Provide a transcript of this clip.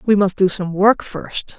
We must do some work first.